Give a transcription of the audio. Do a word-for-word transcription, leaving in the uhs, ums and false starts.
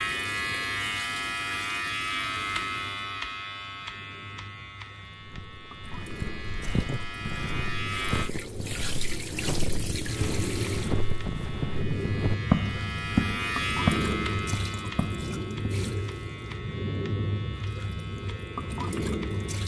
(no speech)